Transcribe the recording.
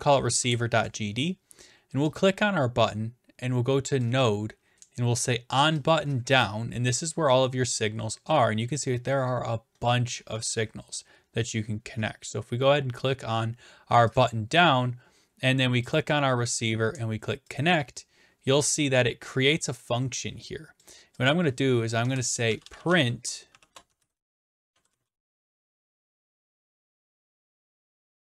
call it receiver.gd, and we'll click on our button and we'll go to node and we'll say on button down. And this is where all of your signals are. And you can see that there are a bunch of signals that you can connect. So if we go ahead and click on our button down and then we click on our receiver and we click connect, you'll see that it creates a function here. What I'm going to do is I'm going to say print